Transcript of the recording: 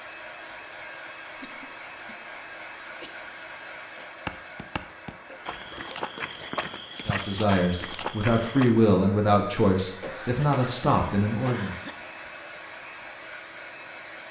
Without desires, without free will and without choice, if not a stop in an organ?